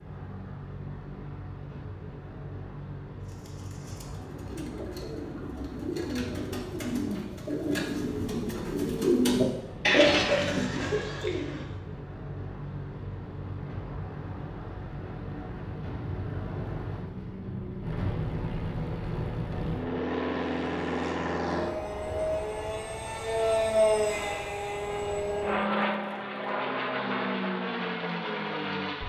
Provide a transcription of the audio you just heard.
(no speech)